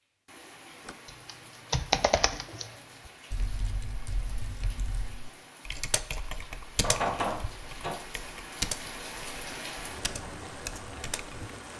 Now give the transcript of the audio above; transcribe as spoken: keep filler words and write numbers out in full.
(no speech)